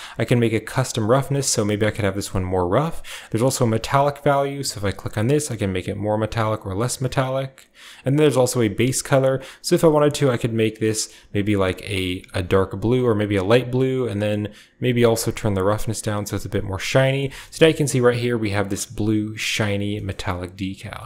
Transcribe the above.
I can make a custom roughness, so maybe I could have this one more rough. There's also a metallic value, so if I click on this, I can make it more metallic or less metallic. And then there's also a base color, so if I wanted to, I could make this maybe like a dark blue or maybe a light blue, and then maybe also turn the roughness down so it's a bit more shiny. So now you can see right here we have this blue shiny metallic decal.